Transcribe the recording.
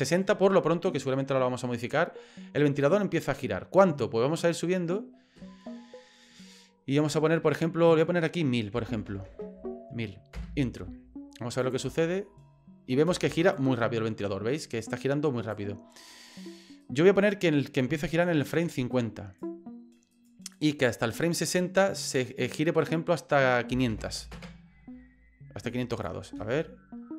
60 por lo pronto, que seguramente ahora lo vamos a modificar. El ventilador empieza a girar. ¿Cuánto? Pues vamos a ir subiendo. Y vamos a poner, por ejemplo, voy a poner aquí 1000, por ejemplo. 1000. Intro. Vamos a ver lo que sucede. Y vemos que gira muy rápido el ventilador, ¿veis? Que está girando muy rápido. Yo voy a poner que empiece a girar en el frame 50. Y que hasta el frame 60 se gire, por ejemplo, hasta 500. Hasta 500 grados. A ver.